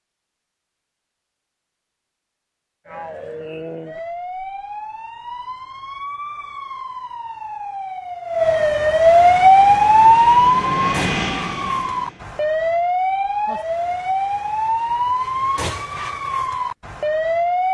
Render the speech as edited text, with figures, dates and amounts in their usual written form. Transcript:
(no speech)